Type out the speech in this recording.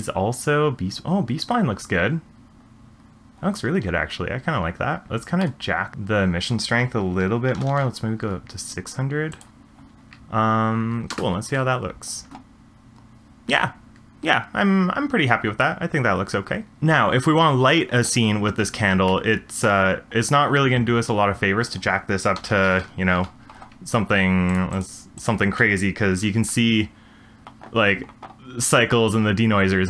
It's also B-Spline looks good. That looks really good, actually. I kind of like that. Let's kind of jack the mission strength a little bit more. Let's maybe go up to 600. Cool. Let's see how that looks. Yeah, I'm pretty happy with that. I think that looks okay. Now, if we want to light a scene with this candle, it's not really going to do us a lot of favors to jack this up to, you know, something crazy, because you can see, like, cycles and the denoisers